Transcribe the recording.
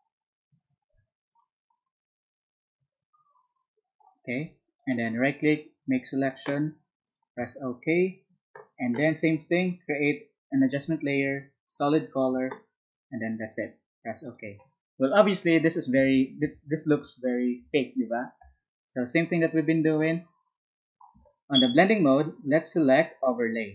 Okay, and then right click, make selection, press OK, and then same thing, create an adjustment layer, solid color, and then that's it. Press OK. Well, obviously this looks very fake, diba? So same thing that we've been doing. On the blending mode, let's select overlay.